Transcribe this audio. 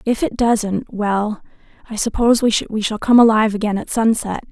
If it doesn't, well, I suppose we shall come alive again at sunset.